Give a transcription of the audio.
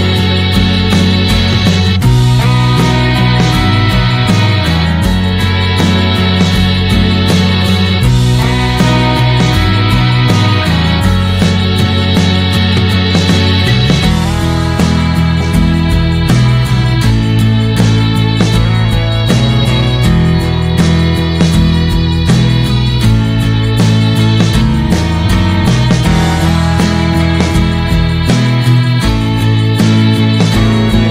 (no speech)